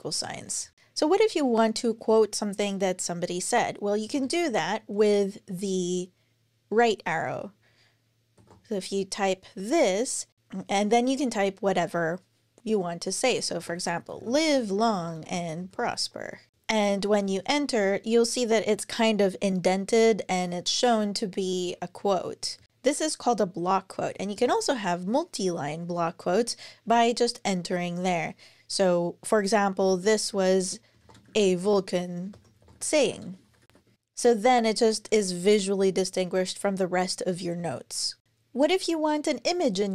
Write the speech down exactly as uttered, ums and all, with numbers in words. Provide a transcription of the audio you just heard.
cosines. So what if you want to quote something that somebody said? Well, you can do that with the right arrow. So if you type this, and then you can type whatever you want to say. So for example, live long and prosper. And when you enter, you'll see that it's kind of indented and it's shown to be a quote. This is called a block quote. And you can also have multi-line block quotes by just entering there. So for example, this was a Vulcan saying. So then it just is visually distinguished from the rest of your notes. What if you want an image in